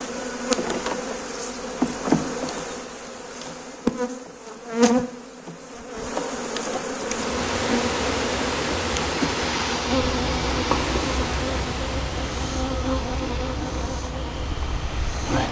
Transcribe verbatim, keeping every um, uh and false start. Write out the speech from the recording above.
(no speech)